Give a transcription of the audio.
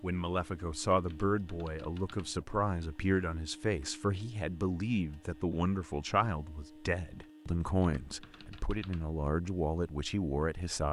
When Malefico saw the bird boy, a look of surprise appeared on his face, for he had believed that the wonderful child was dead. Coins, and put it in a large wallet which he wore at his side.